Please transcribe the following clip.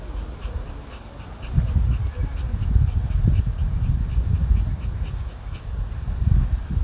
(no speech)